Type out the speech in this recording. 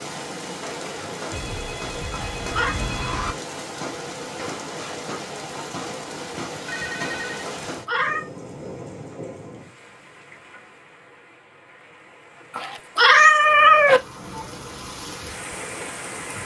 (no speech)